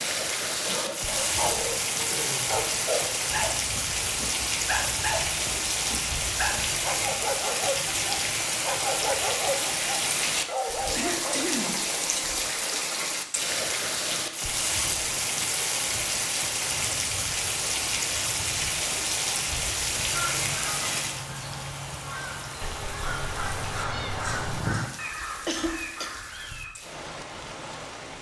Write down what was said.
(no speech)